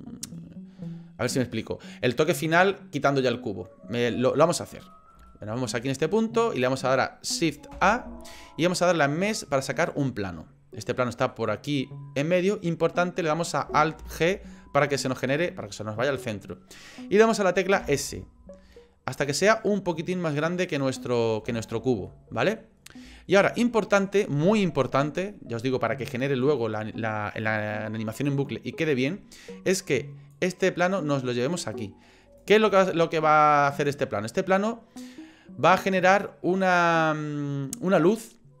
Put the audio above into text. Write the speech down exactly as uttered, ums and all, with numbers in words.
A ver si me explico. El toque final quitando ya el cubo. Me, lo, lo vamos a hacer. Bueno, vamos aquí en este punto y le vamos a dar a Shift A y vamos a darle a Mesh para sacar un plano. Este plano está por aquí en medio. Importante, le damos a Alt G para que se nos genere, para que se nos vaya al centro. Y le damos a la tecla S hasta que sea un poquitín más grande que nuestro, que nuestro cubo, ¿vale? Y ahora, importante, muy importante, ya os digo, para que genere luego la, la, la animación en bucle y quede bien, es que este plano nos lo llevemos aquí. ¿Qué es lo que va, lo que va a hacer este plano? Este plano va a generar una, una luz